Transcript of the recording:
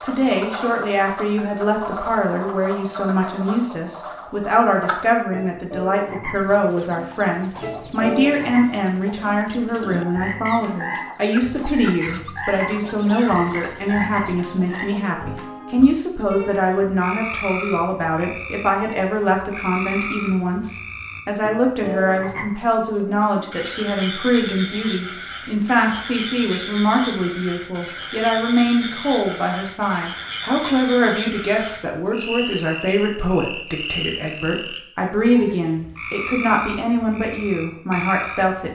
Today, shortly after you had left the parlor where you so much amused us, without our discovering that the delightful Pierrot was our friend, my dear M.M. retired to her room and I followed her. I used to pity you, but I do so no longer, and your happiness makes me happy. Can you suppose that I would not have told you all about it if I had ever left the convent even once? As I looked at her, I was compelled to acknowledge that she had improved in beauty. In fact, C.C. was remarkably beautiful, yet I remained cold by her side. "How clever of you to guess that Wordsworth is our favorite poet," dictated Egbert. I breathed again. It could not be anyone but you. My heart felt it.